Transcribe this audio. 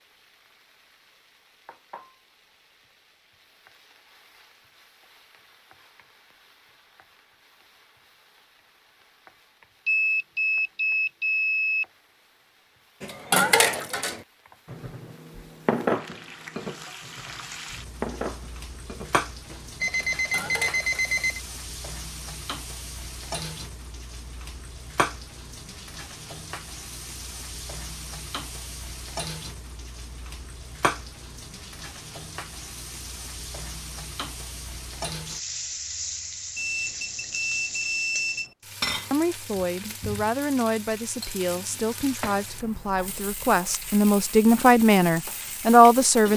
Floyd, though rather annoyed by this appeal, still contrived to comply with the request in the most dignified manner, and all the servants